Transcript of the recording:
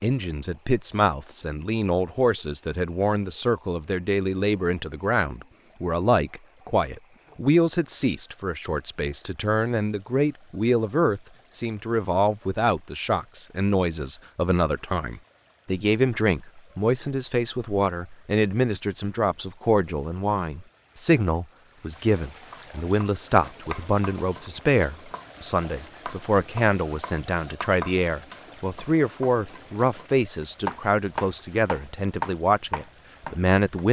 engines at pits' mouths and lean old horses that had worn the circle of their daily labor into the ground were alike quiet. Wheels had ceased for a short space to turn, and the great wheel of earth seemed to revolve without the shocks and noises of another time. They gave him drink, moistened his face with water, and administered some drops of cordial and wine. Signal was given, and the windlass stopped with abundant rope to spare. Sunday, before a candle was sent down to try the air, while 3 or 4 rough faces stood crowded close together, attentively watching it. The man at the window